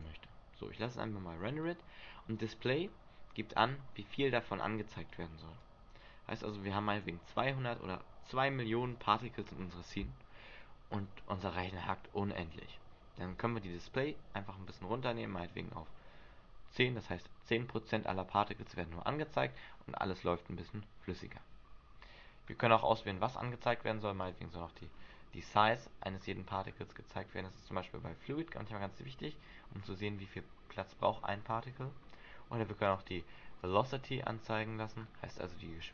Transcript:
möchte. So, ich lasse es einfach mal rendered und Display gibt an, wie viel davon angezeigt werden soll. Heißt also, wir haben meinetwegen 200 oder 2 Millionen Particles in unserer Scene und unser Rechner hackt unendlich. Dann können wir die Display einfach ein bisschen runternehmen, meinetwegen auf 10, das heißt 10% aller Particles werden nur angezeigt und alles läuft ein bisschen flüssiger. Wir können auch auswählen, was angezeigt werden soll, meinetwegen soll noch die Size eines jeden Particles gezeigt werden. Das ist zum Beispiel bei Fluid manchmal ganz wichtig, um zu sehen, wie viel Platz braucht ein Particle. Oder wir können auch die Velocity anzeigen lassen, heißt also die